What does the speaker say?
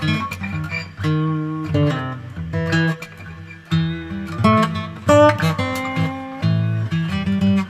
(no speech)